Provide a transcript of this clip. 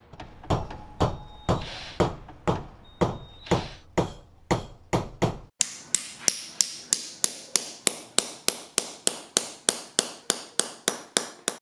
(no speech)